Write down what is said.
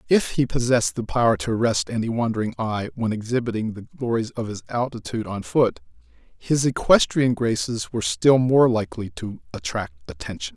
If he possessed the power to arrest any wandering eye when exhibiting the glories of his altitude on foot, his equestrian graces were still more likely to attract attention.